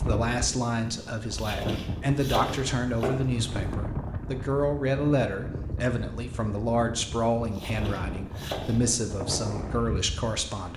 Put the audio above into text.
the last lines of his Latin, and the doctor turned over the newspaper. The girl read a letter, evidently from the large, sprawling handwriting, the missive of some girlish correspondent.